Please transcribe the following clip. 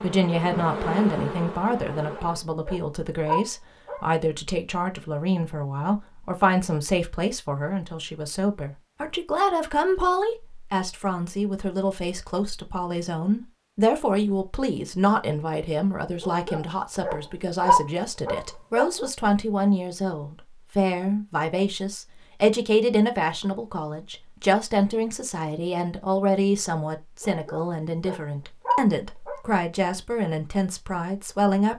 Virginia had not planned anything farther than a possible appeal to the Greys, either to take charge of Lorene for a while, or find some safe place for her until she was sober. "Aren't you glad I've come, Polly?" asked Phronsie, with her little face close to Polly's own. "Therefore you will please not invite him or others like him to hot suppers because I suggested it." Rose was 21 years old, fair, vivacious, educated in a fashionable college, just entering society, and already somewhat cynical and indifferent. "Splendid!" cried Jasper in intense pride, swelling up